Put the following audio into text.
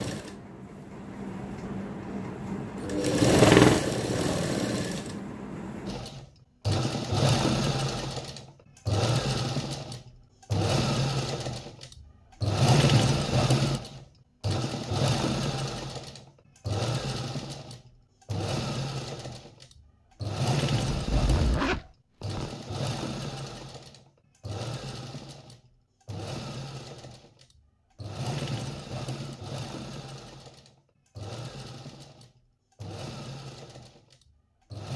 (no speech)